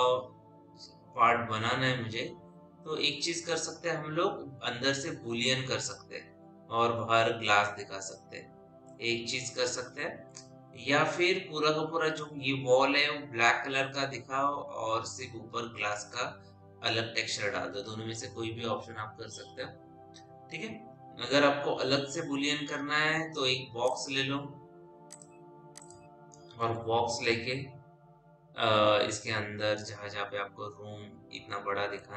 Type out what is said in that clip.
Part बनाना है मुझे, तो एक चीज कर सकते हैं हम लोग, अंदर से बुलियन कर सकते हैं और बाहर ग्लास दिखा सकते हैं, एक चीज कर सकते हैं। या फिर पूरा का पूरा जो ये वॉल है वो ब्लैक कलर का दिखाओ और सिर्फ ऊपर ग्लास का अलग टेक्सचर डाल दो, दोनों में से कोई भी ऑप्शन आप कर सकते हो। ठीक है, अगर आपको अलग से बुलियन करना है तो एक बॉक्स ले लो और बॉक्स लेके इसके अंदर जहां पे आपको रूम इतना बड़ा दिखा